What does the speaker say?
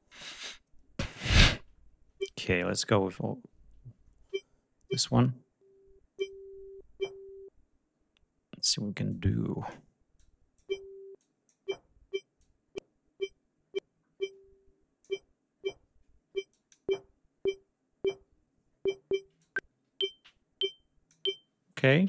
Okay, let's go with this one. Let's see what we can do. Okay.